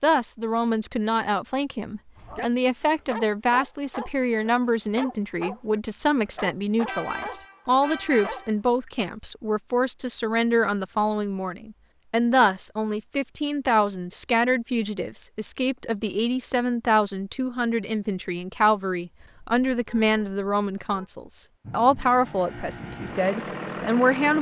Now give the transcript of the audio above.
Thus the Romans could not outflank him, and the effect of their vastly superior numbers in infantry would to some extent be neutralized. All the troops in both camps were forced to surrender on the following morning, and thus only 15,000 scattered fugitives escaped of the 87,200 infantry and cavalry under the command of the Roman consuls. All powerful at present, he said, and were hand